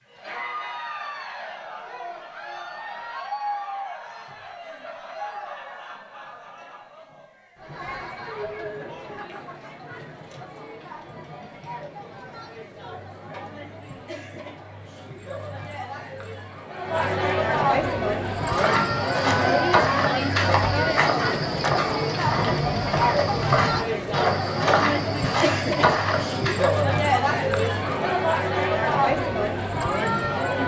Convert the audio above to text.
(no speech)